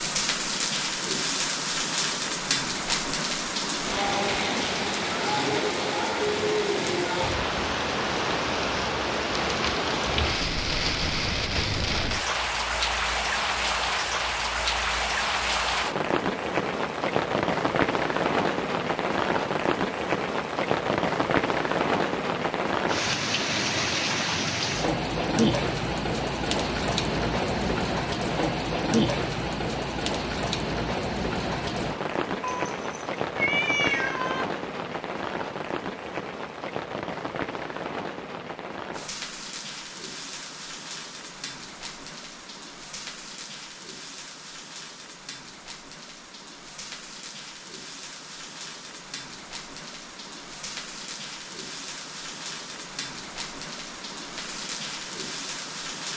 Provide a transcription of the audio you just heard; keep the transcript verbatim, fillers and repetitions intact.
(no speech)